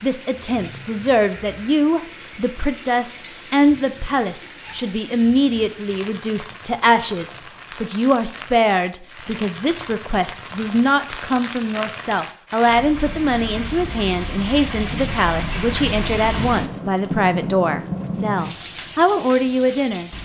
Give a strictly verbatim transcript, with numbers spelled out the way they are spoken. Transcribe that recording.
This attempt deserves that you, the princess, and the palace should be immediately reduced to ashes. But you are spared, because this request does not come from yourself." Aladdin put the money into his hand and hastened to the palace, which he entered at once by the private door. "Sell, I will order you a dinner.